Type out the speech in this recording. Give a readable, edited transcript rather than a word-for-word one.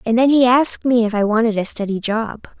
And then he asked me if I wanted a steady job.